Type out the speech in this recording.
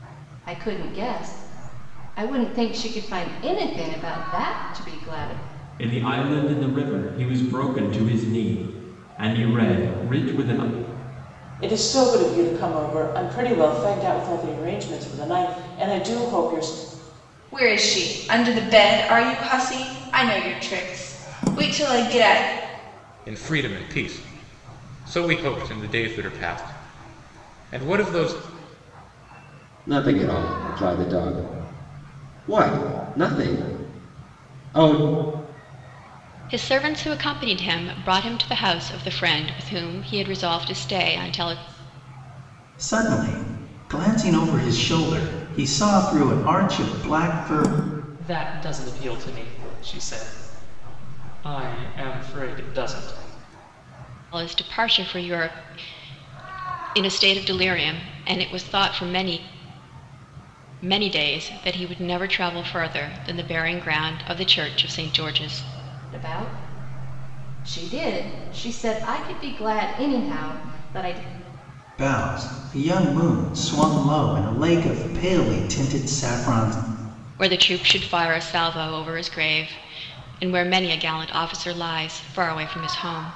I couldn't guess. I wouldn't think she could find anything about that to be glad of. In the island in the river, he was broken to his knee, and he read, writ with an... It is so good of you to come over. I'm pretty well fagged out with all the arrangements for the night, and I do hope you're... Where is she? Under the bed, are you, hussy? I know your tricks. Wait till I get at it. In freedom and peace. So we hoped in the days that are past. And what of those... Nothing at all, replied the dog. What? Nothing? Oh... His servants who accompanied him brought him to the house of the friend with whom he had resolved to stay until it... Suddenly, glancing over his shoulder, he saw through an arch of black fur... That doesn't appeal to me, she said. I am afraid it doesn't. His departure for Europe in a state of delirium, and it was thought for many days that he would never travel further than the burying ground of the Church of St. George's. About? She did. She said I could be glad anyhow, but I didn't. Boughs, the young moon swung low in a lake of palely tinted saffron. Where the troop should fire a salvo over his grave, and where many a gallant officer lies far away from his home.